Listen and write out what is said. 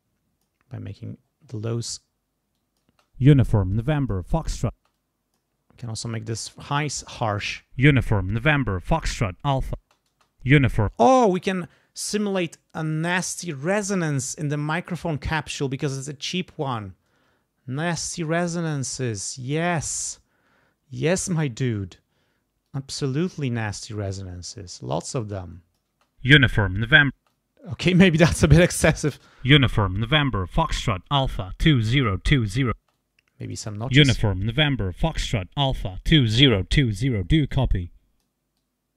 by making the lows. Uniform November Foxtrot. We can also make this highs harsh. Uniform November Foxtrot Alpha. Uniform. Oh, we can simulate a nasty resonance in the microphone capsule because it's a cheap one. Nasty resonances. Yes. Yes, my dude. Absolutely nasty resonances. Lots of them. Uniform November. Okay, maybe that's a bit excessive. Uniform November Foxtrot Alpha 2020. Maybe some notches. Uniform November Foxtrot Alpha 2020. Do copy.